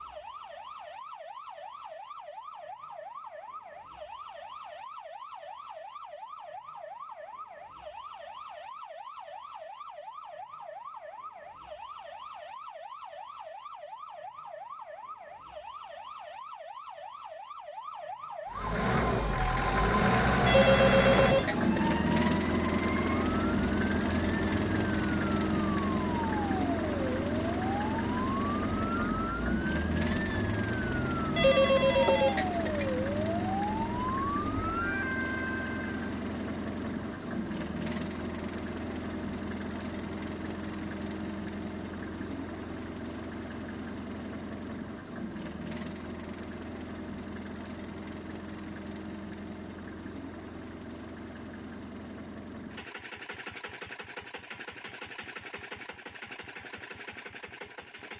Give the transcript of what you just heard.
(no speech)